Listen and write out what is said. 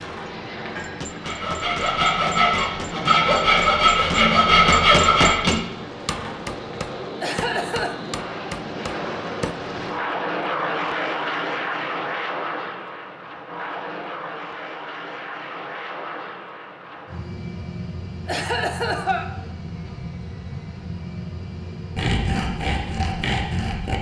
(no speech)